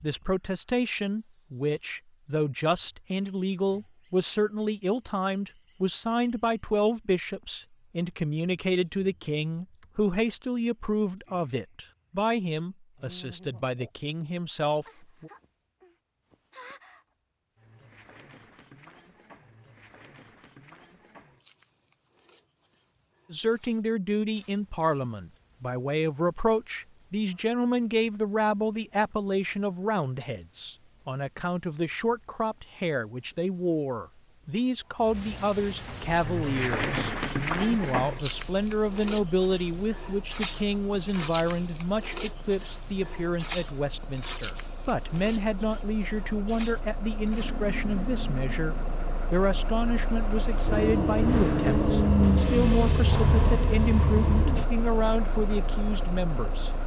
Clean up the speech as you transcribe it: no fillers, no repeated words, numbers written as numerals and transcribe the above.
This protestation, which, though just and legal, was certainly ill-timed, was signed by 12 bishops, and communicated to the king, who hastily approved of it. By him, assisted by the king himself, exerting their duty in Parliament. By way of reproach, these gentlemen gave the rabble the appellation of Roundheads, on account of the short-cropped hair which they wore. These called the others Cavaliers. Meanwhile, the splendor of the nobility with which the king was environed much eclipsed the appearance at Westminster. But men had not leisure to wonder at the indiscretion of this measure. Their astonishment was excited by new attempts, still more precipitate and imprudent, looking around for the accused members.